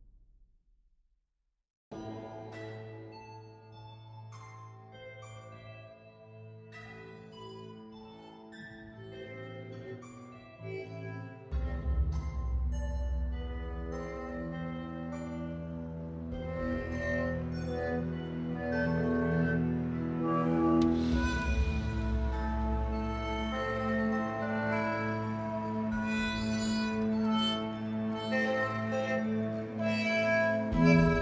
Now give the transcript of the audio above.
(no speech)